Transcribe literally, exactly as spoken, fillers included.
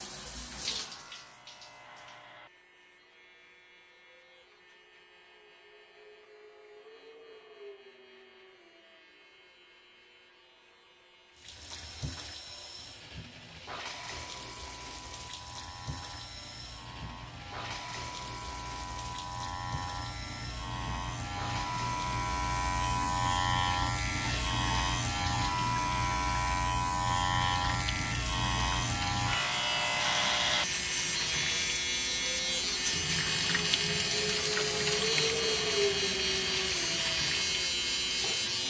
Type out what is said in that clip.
(no speech)